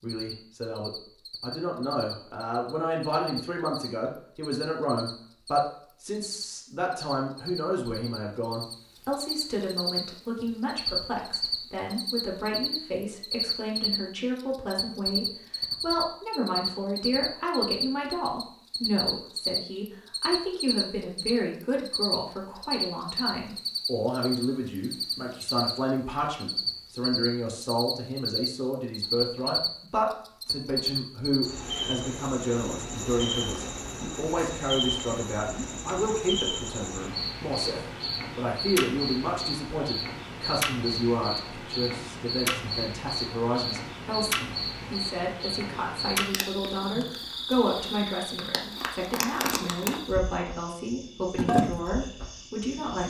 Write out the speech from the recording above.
really, said Albert. I do not know. When I invited him 3 months ago, he was then at Rome, but since that time, who knows where he may have gone. Elsie stood a moment, looking much perplexed, then, with a brightening face, exclaimed in her cheerful, pleasant way, "Well, never mind, Flora dear, I will get you my doll." "No," said he, "I think you have been a very good girl for quite a long time." "Or, having delivered you, make you sign a flaming parchment, surrendering your soul to him as Esau did his birthright." "But," said Beauchamp, who has become a journalist and very inquisitive, "you always carry this drug about you." "I will keep it," returned Broom. "More so. But I fear that you will be much disappointed, accustomed as you are to picturesque events and fantastic horizons." "Elsie," he said, as he caught sight of his little daughter, "go up to my dressing room." "Second match, Mary," replied Elsie, opening the door. "Would you not like